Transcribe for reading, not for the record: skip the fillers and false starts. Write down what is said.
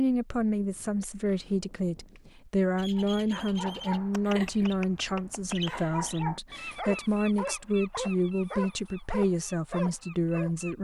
upon me with some severity, he declared, "There are 999 chances in 1,000 that my next word to you will be to prepare yourself for Mr. Durand's